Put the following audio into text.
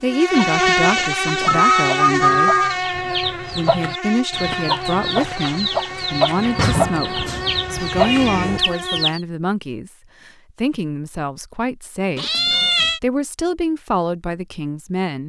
They even got the doctor some tobacco one day, when he had finished what he had brought with him and wanted to smoke. So going along towards the land of the monkeys, thinking themselves quite safe, they were still being followed by the king's men,